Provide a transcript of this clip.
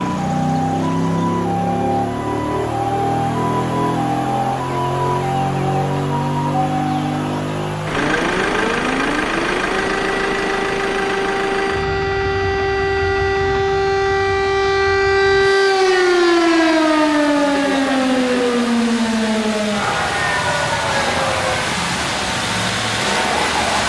(no speech)